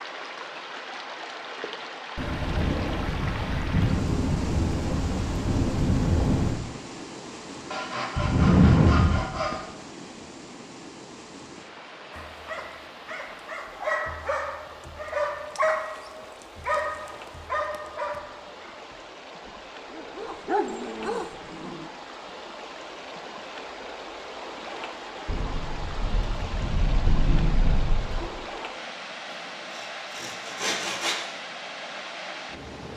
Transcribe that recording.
(no speech)